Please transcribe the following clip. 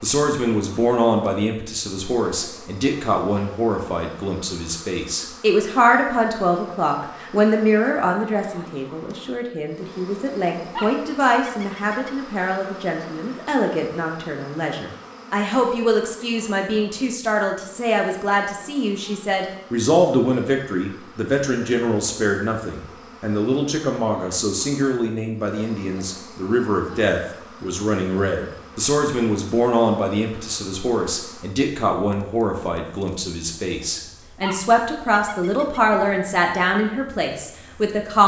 The swordsman was borne on by the impetus of his horse, and Dick caught one horrified glimpse of his face. It was hard upon 12 o'clock when the mirror on the dressing table assured him that he was at length point device in the habit and apparel of a gentleman of elegant nocturnal leisure. "I hope you will excuse my being too startled to say I was glad to see you," she said. Resolved to win a victory, the veteran general spared nothing, and the little Chickamauga, so singularly named by the Indians the River of Death, was running red. The swordsman was borne on by the impetus of his horse, and Dick caught one horrified glimpse of his face. And swept across the little parlor and sat down in her place, with the calm